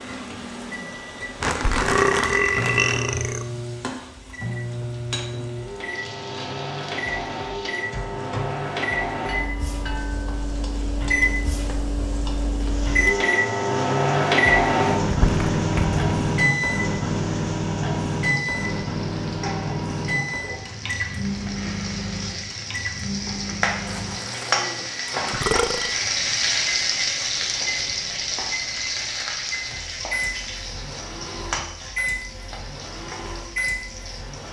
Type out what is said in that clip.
(no speech)